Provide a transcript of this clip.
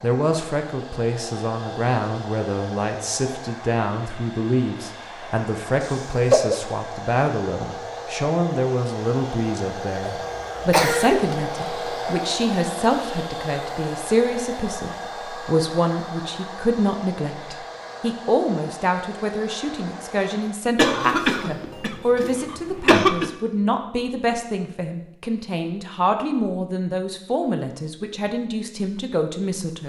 There was freckled places on the ground where the light sifted down through the leaves, and the freckled places swapped about a little, showing there was a little breeze up there. But the second letter, which she herself had declared to be a serious epistle, was one which he could not neglect. He almost doubted whether a shooting excursion in Central Africa or a visit to the Pampas would not be the best thing for him. Contained hardly more than those former letters which had induced him to go to Mistletoe.